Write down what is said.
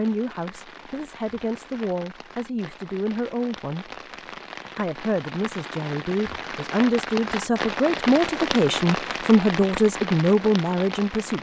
her new house with his head against the wall, as he used to do in her old one. I have heard that Mrs. Jellyby was understood to suffer great mortification from her daughter's ignoble marriage and pursuit.